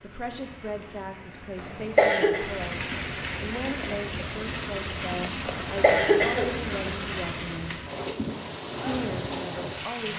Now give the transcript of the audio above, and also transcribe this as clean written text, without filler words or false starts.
The precious bread sack was placed safely in the furrow, and when it laid the first bread fell, I was already ready to welcome him. Cleaners, however, always